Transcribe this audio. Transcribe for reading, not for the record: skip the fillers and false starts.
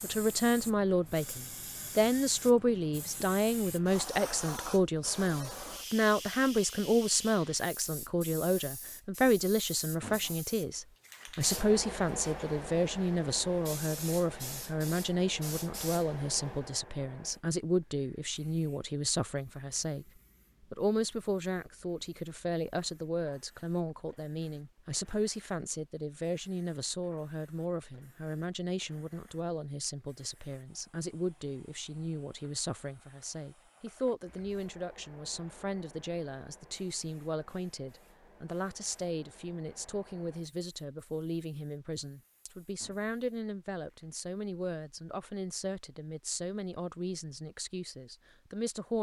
but to return to my Lord Bacon. Then the strawberry leaves dying with a most excellent cordial smell. Now, the Hanburys can always smell this excellent cordial odour, and very delicious and refreshing it is. I suppose he fancied that if Virginie never saw or heard more of him, her imagination would not dwell on his simple disappearance, as it would do if she knew what he was suffering for her sake. But almost before Jacques thought he could have fairly uttered the words, Clement caught their meaning. I suppose he fancied that if Virginie never saw or heard more of him, her imagination would not dwell on his simple disappearance, as it would do if she knew what he was suffering for her sake. He thought that the new introduction was some friend of the jailer, as the two seemed well acquainted, and the latter stayed a few minutes talking with his visitor before leaving him in prison. It would be surrounded and enveloped in so many words, and often inserted amid so many odd reasons and excuses, that Mr. Horner